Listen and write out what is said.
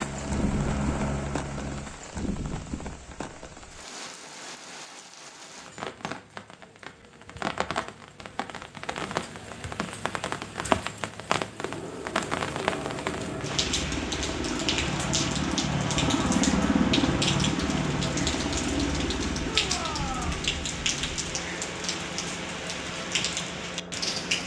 (no speech)